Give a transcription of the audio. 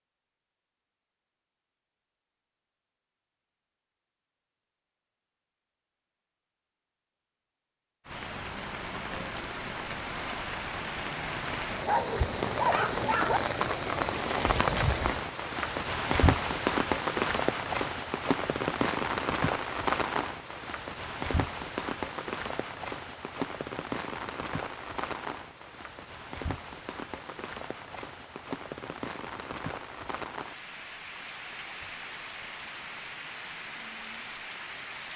(no speech)